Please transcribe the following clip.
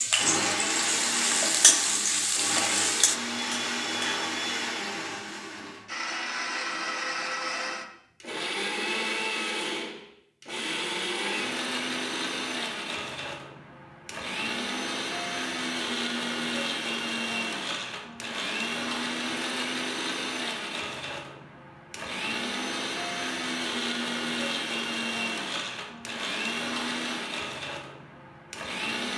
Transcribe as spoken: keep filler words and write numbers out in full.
(no speech)